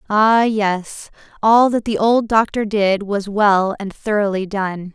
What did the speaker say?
Ah, yes, all that the old doctor did was well and thoroughly done.